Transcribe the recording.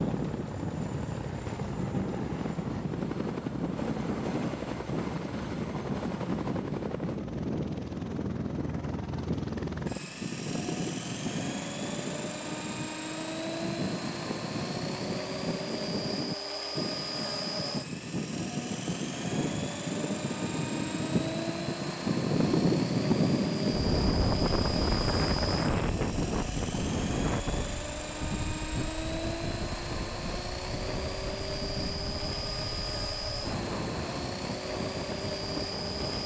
(no speech)